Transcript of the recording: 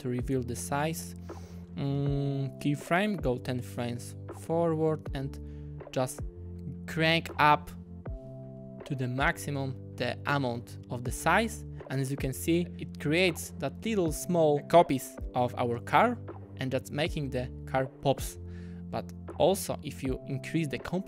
to reveal the size. Keyframe, go 10 frames forward and just crank up to the maximum the amount of the size, and as you can see, it creates that little small copies of our car, and that's making the car pops. But also, if you increase the